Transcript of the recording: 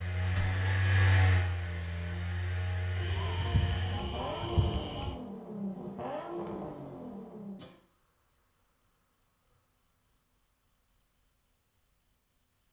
(no speech)